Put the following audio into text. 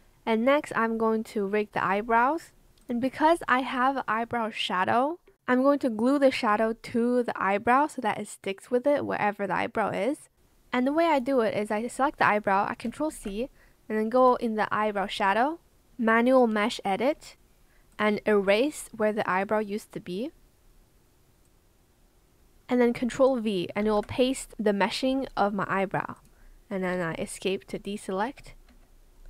And next, I'm going to rig the eyebrows. And because I have an eyebrow shadow, I'm going to glue the shadow to the eyebrow so that it sticks with it wherever the eyebrow is. And the way I do it is I select the eyebrow, I Ctrl+C, and then go in the eyebrow shadow, manual mesh edit, and erase where the eyebrow used to be. And then Ctrl+V, and it will paste the meshing of my eyebrow. And then I escape to deselect.